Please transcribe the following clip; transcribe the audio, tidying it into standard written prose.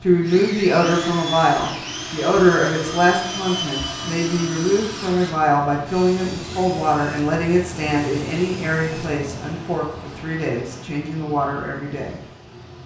To remove the odor from a vial. The odor of its last contents may be removed from a vial by filling it with cold water and letting it stand in any airy place uncorked for 3 days, changing the water every day.